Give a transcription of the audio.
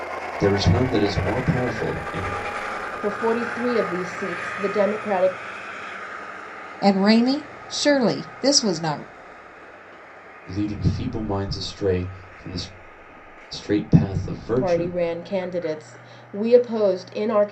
There is one that is more powerful. For 43 of these seats, the Democratic... And Ramey? Surely, this was not... Leading feeble minds astray from the straight path of virtue. Party ran candidates. We opposed in our